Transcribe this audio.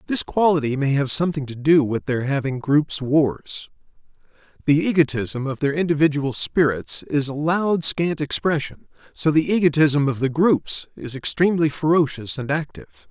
This quality may have something to do with their having groups' wars. The egotism of their individual spirits is allowed scant expression, so the egotism of the groups is extremely ferocious and active.